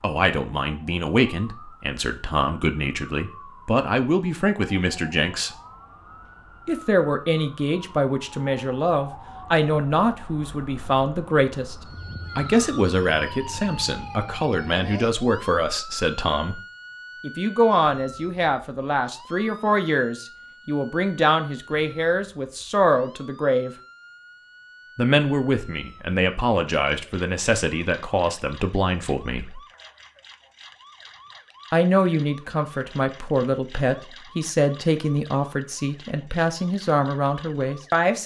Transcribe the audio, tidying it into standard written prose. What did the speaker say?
"Oh, I don't mind being awakened," answered Tom good-naturedly. "But I will be frank with you, Mr. Jenks. If there were any gauge by which to measure love, I know not whose would be found the greatest." "I guess it was Eradicate Sampson, a colored man who does work for us," said Tom. "If you go on as you have for the last 3 or 4 years, you will bring down his gray hairs with sorrow to the grave." The men were with me, and they apologized for the necessity that caused them to blindfold me. "I know you need comfort, my poor little pet," he said, taking the offered seat and passing his arm around her waist.